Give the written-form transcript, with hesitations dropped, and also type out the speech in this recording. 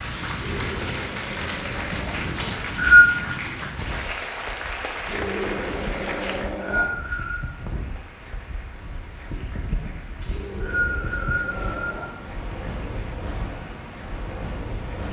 (no speech)